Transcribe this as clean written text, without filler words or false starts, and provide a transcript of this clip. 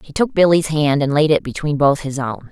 He took Billy's hand and laid it between both his own.